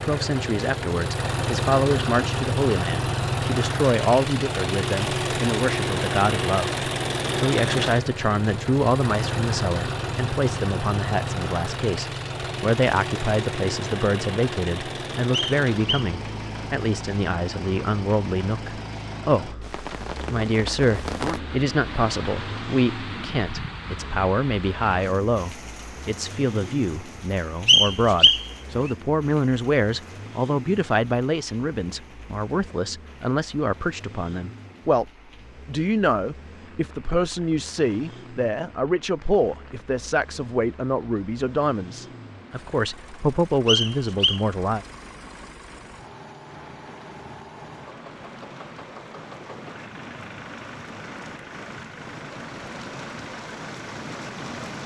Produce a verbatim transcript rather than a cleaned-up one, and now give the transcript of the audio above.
Twelve centuries afterwards, his followers marched to the Holy Land to destroy all who differed with them in the worship of the God of love. So he exercised a charm that drew all the mice from the cellar and placed them upon the hats in the glass case, where they occupied the places the birds had vacated and looked very becoming, at least in the eyes of the unworldly Nook. "Oh, my dear sir, it is not possible. We can't. Its power may be high or low. Its field of view, narrow or broad. So the poor milliner's wares, although beautified by lace and ribbons, are worthless unless you are perched upon them." "Well, do you know if the person you see there are rich or poor, if their sacks of wheat are not rubies or diamonds?" Of course, Popopo was invisible to mortal eye.